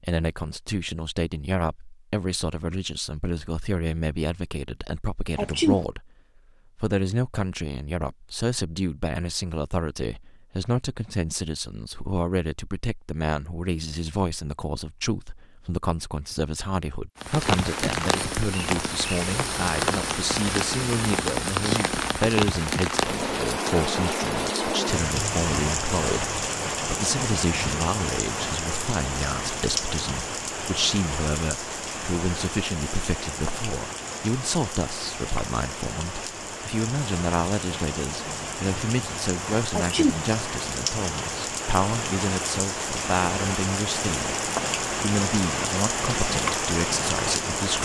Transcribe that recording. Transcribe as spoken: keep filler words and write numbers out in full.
In a constitutional state in Europe, every sort of religious and political theory may be advocated and propagated Action. abroad. For there is no country in Europe so subdued by any single authority as not to contain citizens who are ready to protect the man who raises his voice in the cause of truth from the consequences of his hardihood. How comes it then that in polling booth this morning I did not perceive a single Negro in the whole feathers and headsmen or false instruments which tyranny formerly employed? But the civilization of our age has refined the arts of despotism, which seem, however, to have been sufficiently perfected before. You insult us, replied my informant, if you imagine that our legislators have committed so gross an act of injustice and intolerance. Power is in itself a bad and dangerous thing. Human beings are not competent to exercise it with discretion.